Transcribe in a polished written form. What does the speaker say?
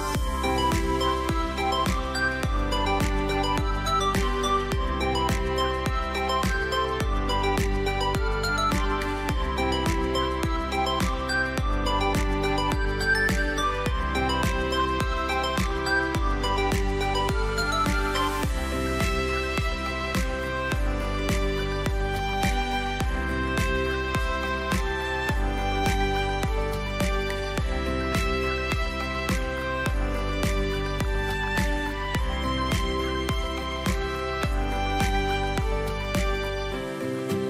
(no speech)